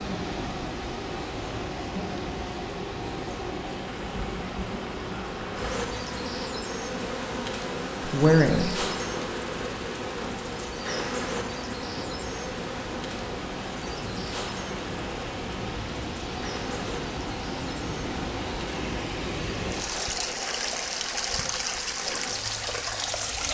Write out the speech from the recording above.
Wearing.